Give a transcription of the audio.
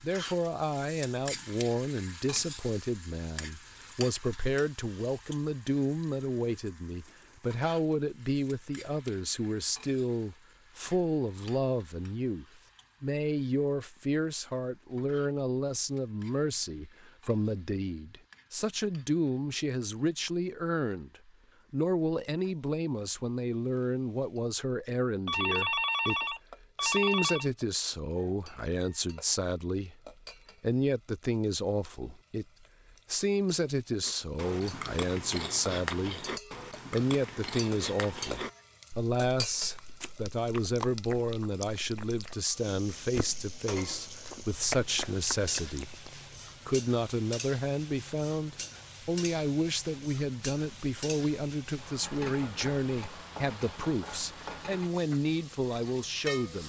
Therefore I, an outworn and disappointed man, was prepared to welcome the doom that awaited me. But how would it be with the others who were still full of love and youth? May your fierce heart learn a lesson of mercy from the deed. Such a doom she has richly earned, nor will any blame us when they learn what was her errand here. It seems that it is so, I answered sadly, and yet the thing is awful. It seems that it is so, I answered sadly, and yet the thing is awful. Alas, that I was ever born, that I should live to stand face to face with such necessity. Could not another hand be found? Only I wish that we had done it before we undertook this weary journey, had the proofs, and when needful I will show them.